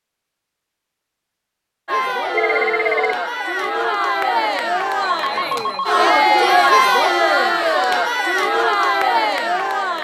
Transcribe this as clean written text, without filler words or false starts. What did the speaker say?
(no speech)